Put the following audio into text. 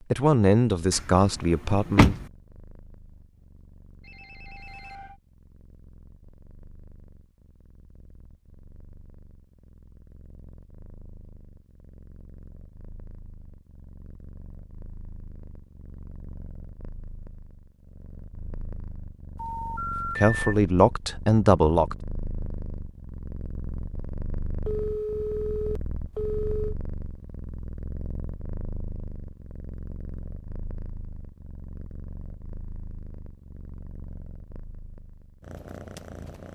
At one end of this ghastly apartment, carefully locked and double-locked.